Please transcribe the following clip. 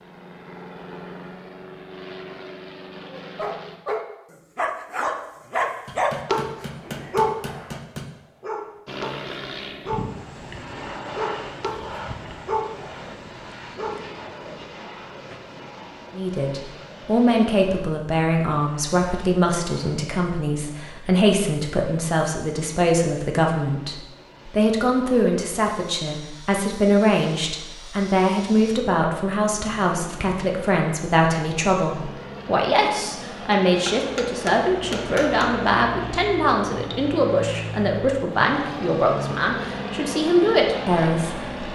Needed. All men capable of bearing arms rapidly mustered into companies and hastened to put themselves at the disposal of the government. They had gone through into Staffordshire, as had been arranged, and there had moved about from house to house of Catholic friends without any trouble. "Why, yes, I made shift that a servant should throw down the bag with 10 pounds of it into a bush, and that Brittlebank, your brother's man, should see him do it." Bearers,